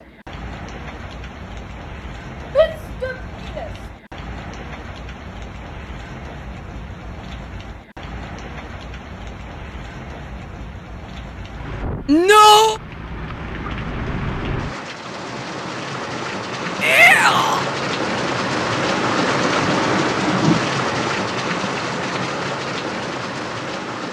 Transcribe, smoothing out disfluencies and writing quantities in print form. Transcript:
Mr. Penis. No!